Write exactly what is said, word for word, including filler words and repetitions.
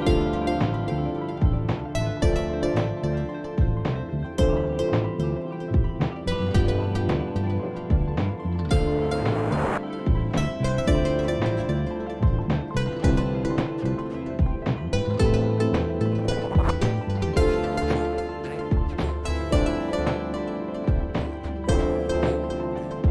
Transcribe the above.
(no speech)